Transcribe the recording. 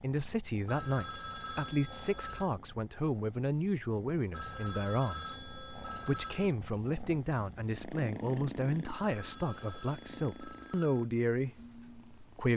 In the city that night, at least 6 clerks went home with an unusual weariness in their arms, which came from lifting down and displaying almost their entire stock of black silk. "No, dearie," quavered